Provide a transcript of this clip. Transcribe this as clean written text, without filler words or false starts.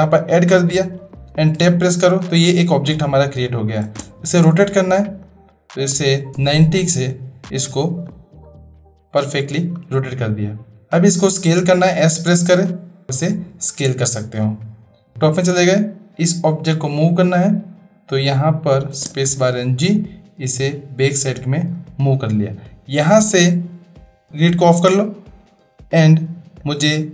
यहाँ पर ऐड कर दिया एंड टैब प्रेस करो तो ये एक ऑब्जेक्ट हमारा क्रिएट हो गया। इसे रोटेट करना है तो इसे 90 से इसको परफेक्टली रोटेट कर दिया। अब इसको स्केल करना है, एस प्रेस करें, इसे स्केल कर सकते हो। टॉप में चले गए, इस ऑब्जेक्ट को मूव करना है तो यहाँ पर स्पेस बार NG, इसे बैक साइड में मूव कर लिया। यहाँ से ग्रिड को ऑफ कर लो एंड मुझे